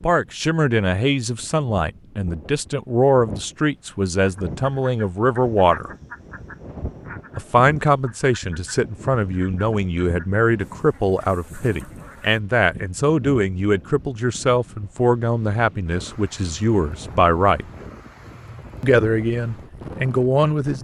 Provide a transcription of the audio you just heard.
park shimmered in a haze of sunlight, and the distant roar of the streets was as the tumbling of river water. A fine compensation to sit in front of you knowing you had married a cripple out of pity, and that, in so doing, you had crippled yourself and foregone the happiness which is yours by right. Together again, and go on with his